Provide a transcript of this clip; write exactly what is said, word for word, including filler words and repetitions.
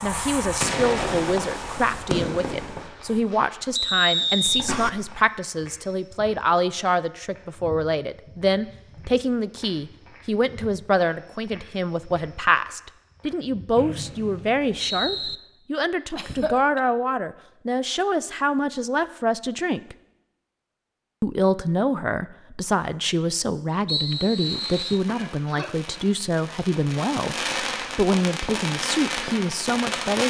Now he was a skillful wizard, crafty and wicked, so he watched his time and ceased not his practices till he played Ali Shar the trick before related. Then, taking the key, he went to his brother and acquainted him with what had passed. "Didn't you boast you were very sharp? You undertook to guard our water. Now show us how much is left for us to drink." Too ill to know her, besides she was so ragged and dirty that he would not have been likely to do so had he been well. But when he had taken the soup, he was so much better